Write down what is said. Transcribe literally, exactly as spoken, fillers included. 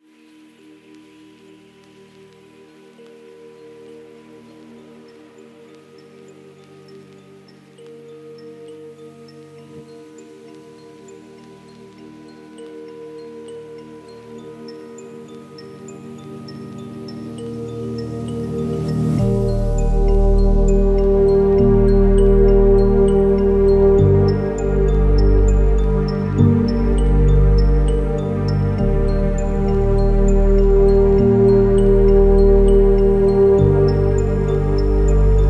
(no speech)